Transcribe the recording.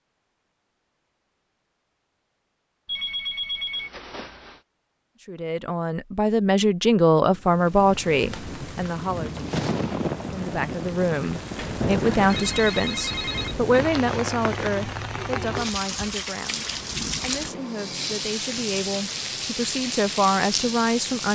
Intruded on by the measured jingle of Farmer Bawtry and the hollow from the back of the room, made without disturbance, but where they met with solid earth, they dug a mine underground, and this in hopes that they should be able to proceed so far as to rise from